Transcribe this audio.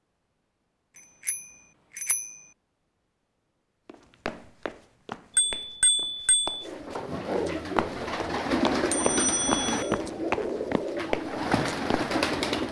(no speech)